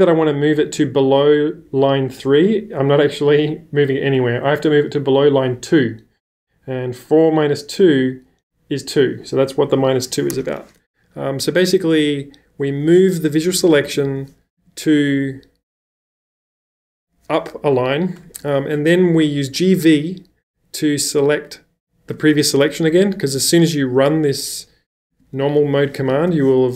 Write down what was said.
that I want to move it to below line 3, I'm not actually moving it anywhere. I have to move it to below line 2. And 4 minus 2 is 2. So that's what the minus 2 is about. So basically, we move the visual selection to up a line. And then we use GV to select the previous selection again. Because as soon as you run this normal mode command, you will have